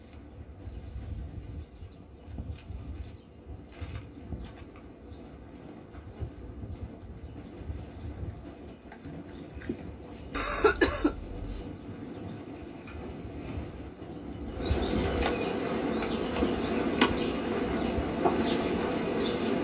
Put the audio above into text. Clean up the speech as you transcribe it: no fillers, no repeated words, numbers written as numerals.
(no speech)